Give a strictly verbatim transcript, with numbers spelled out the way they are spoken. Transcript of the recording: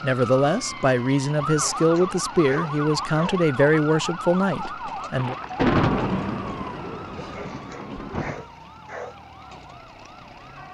Nevertheless, by reason of his skill with the spear, he was counted a very worshipful knight, and